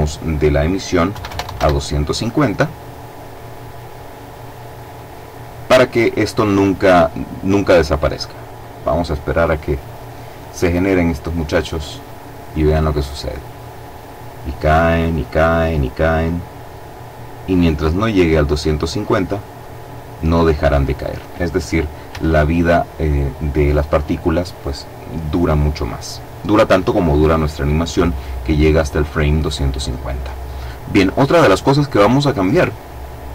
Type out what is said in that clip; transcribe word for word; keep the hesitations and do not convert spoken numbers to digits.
de la emisión a doscientos cincuenta para que esto nunca, nunca desaparezca. Vamos a esperar a que se generen estos muchachos y vean lo que sucede. Y caen, y caen, y caen. Y mientras no llegue al doscientos cincuenta, no dejarán de caer. Es decir, la vida eh, de las partículas pues dura mucho más. Dura tanto como dura nuestra animación, que llega hasta el frame doscientos cincuenta. Bien, otra de las cosas que vamos a cambiar